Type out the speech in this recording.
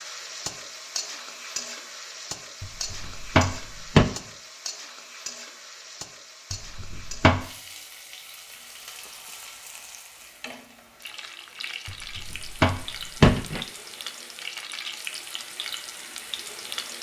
(no speech)